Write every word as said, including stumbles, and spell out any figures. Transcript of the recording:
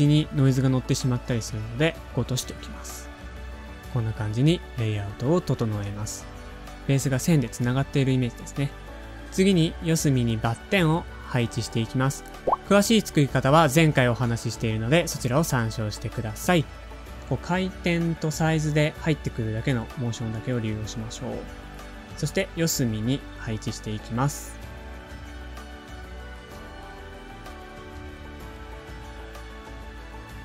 にノイズが乗ってしまったりするので落としておきます。こんな感じにレイアウトを整えます。ベースが線でつながっているイメージですね。次に四隅にバッテンを配置していきます。詳しい作り方は前回お話ししているのでそちらを参照してください。こう回転とサイズで入ってくるだけのモーションだけを利用しましょう。そして四隅に配置していきます。